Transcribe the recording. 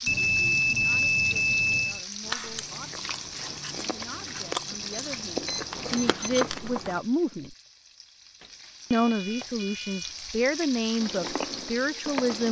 Anything cannot exist without a mobile object, and an object, on the other hand, can exist without movement. Known of these solutions bear the names of spiritualism